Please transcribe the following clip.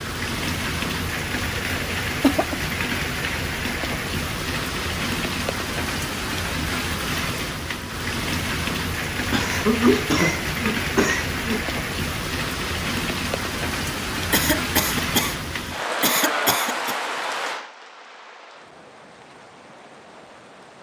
(no speech)